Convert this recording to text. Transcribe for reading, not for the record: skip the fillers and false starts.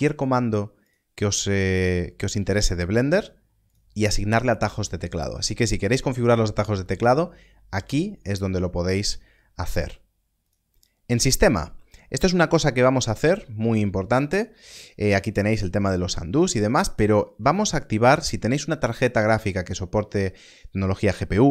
cualquier comando que os interese de Blender y asignarle atajos de teclado. Así que si queréis configurar los atajos de teclado, aquí es donde lo podéis hacer. En sistema, esto es una cosa que vamos a hacer, muy importante. Aquí tenéis el tema de los undos y demás, pero vamos a activar, si tenéis una tarjeta gráfica que soporte tecnología GPU,